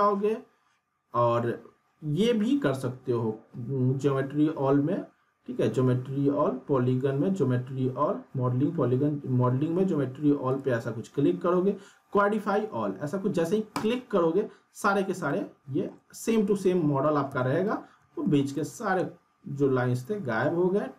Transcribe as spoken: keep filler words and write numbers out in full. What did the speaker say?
जाओगे और ये भी कर सकते हो ज्योमेट्री ऑल में, ठीक है, ज्योमेट्री ऑल, पॉलीगन में geometry all, modelling polygon, modelling में ज्योमेट्री ऑल पे ऐसा कुछ क्लिक करोगे, क्वाडिफाई ऑल ऐसा कुछ जैसे ही क्लिक करोगे सारे के सारे ये सेम टू सेम मॉडल आपका रहेगा। वो बीच के सारे जो लाइंस थे गायब हो गए,